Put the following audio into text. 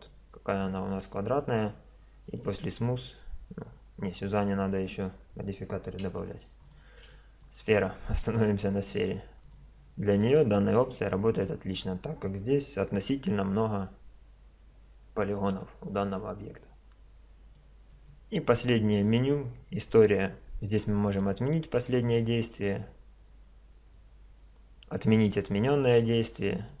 какая она у нас квадратная. И после smooth, Сюзанне надо еще модификаторы добавлять. Сфера. Остановимся на сфере. Для нее данная опция работает отлично, так как здесь относительно много полигонов у данного объекта. И последнее меню, история. Здесь мы можем отменить последнее действие, отменить отмененное действие